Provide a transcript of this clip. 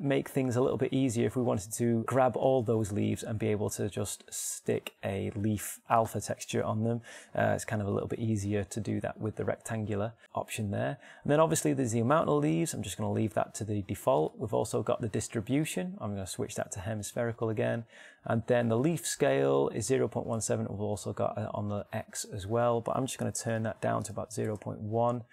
make things a little bit easier if we wanted to grab all those leaves and be able to just stick a leaf alpha texture on them. It's kind of a little bit easier to do that with the rectangular option there. And then obviously there's the amount of leaves. I'm just going to leave that to the default. We've also got the distribution. I'm going to switch that to hemispherical again. And then the leaf scale is 0.17. We've also got it on the X as well, but I'm just going to turn that down to about 0.1.